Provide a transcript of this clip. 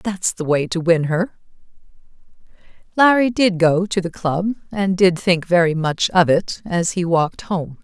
That's the way to win her." Larry did go to the club, and did think very much of it as he walked home.